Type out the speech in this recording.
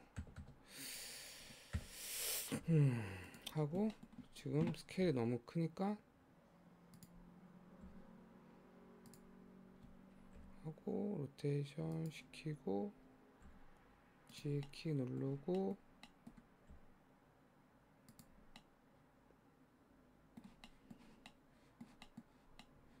하고 지금 스케일이 너무 크니까 하고 로테이션 시키고 G키 누르고